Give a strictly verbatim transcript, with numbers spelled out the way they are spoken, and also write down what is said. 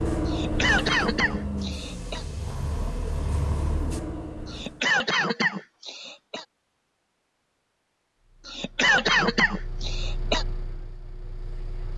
(no speech)